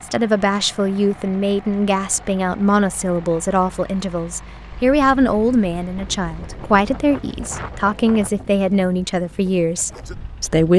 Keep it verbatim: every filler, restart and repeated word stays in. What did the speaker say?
Instead of a bashful youth and maiden gasping out monosyllables at awful intervals, here we have an old man and a child, quite at their ease, talking as if they had known each other for years. Stay with